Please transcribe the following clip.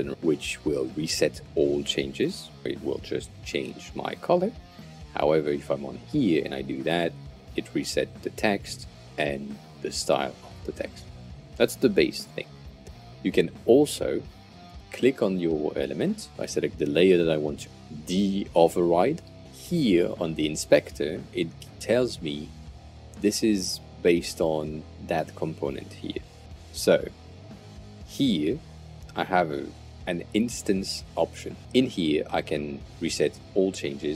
which will reset all changes. It will just change my color. However, if I'm on here and I do that, it resets the text and the style of the text. That's the base thing. You can also click on your element. I select the layer that I want to de-override. Here on the inspector, it tells me this is based on that component here. So here I have an instance option. In here I can reset all changes.